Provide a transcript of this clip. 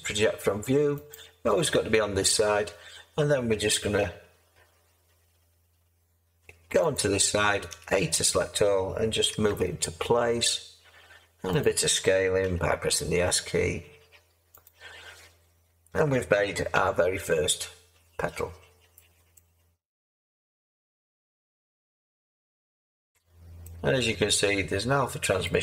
project from view. Always got to be on this side, and then we're just going to go onto this side, A to select all, and just move it into place, and a bit of scaling by pressing the S key. And we've made our very first petal. And as you can see, there's an alpha transmission